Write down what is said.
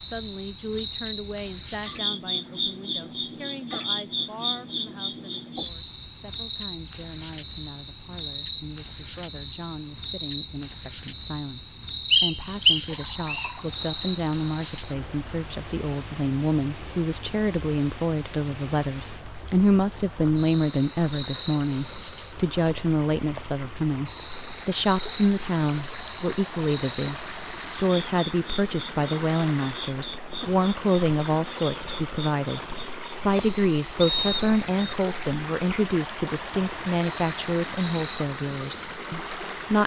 Suddenly, Julie turned away and sat down by an open window, carrying her eyes far from the house and its stores. Several times Jeremiah came out of the parlor in which his brother John was sitting in expectant silence, and passing through the shop, looked up and down the marketplace in search of the old lame woman who was charitably employed to deliver letters, and who must have been lamer than ever this morning, to judge from the lateness of her coming. The shops in the town were equally busy. Stores had to be purchased by the whaling masters, warm clothing of all sorts to be provided. By degrees, both Hepburn and Colson were introduced to distinct manufacturers and wholesale dealers. Not